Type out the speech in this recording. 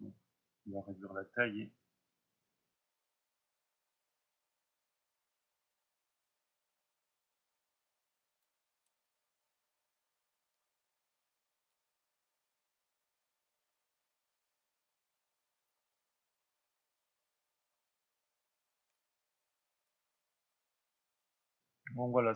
Bon, on va réduire la taille. Bon voilà,